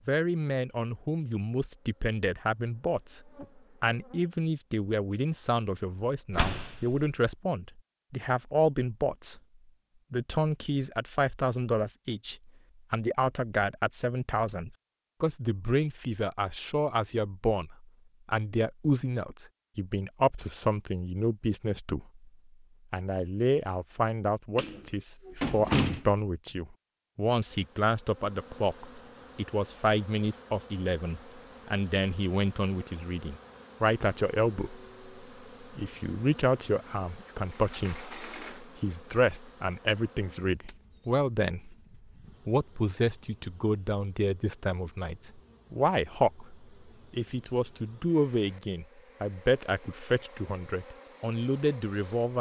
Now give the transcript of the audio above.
very men on whom you most depended have been bots. And even if they were within sound of your voice now, they wouldn't respond. They have all been bots. The turnkeys at $5,000 each, and the outer guard at $7,000. Got the brain fever as sure as you're born, and they're oozing out. You've been up to something you know business to, and I'll find out what it is before I'm done with you. Once he glanced up at the clock. It was 5 minutes of 11, and then he went on with his reading. Right at your elbow. If you reach out your arm, you can touch him. He's dressed and everything's ready. Well then, what possessed you to go down there this time of night? Why, Hawk? If it was to do over again, I bet I could fetch 200. Unloaded the revolver